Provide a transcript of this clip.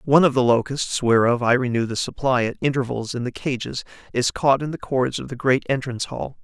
One of the locusts, whereof I renew the supply at intervals in the cages, is caught in the cords of the great entrance hall.